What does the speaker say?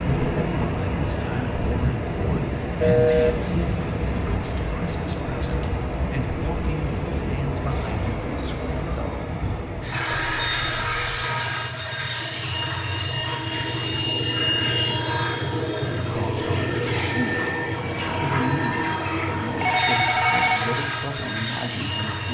Good morning, it's time for the morning. As you can see, the ghost of Christmas present. And walking with his hands behind him is Rudolph. Rudolph is a shoemaker. He removes the little children imagined him to be.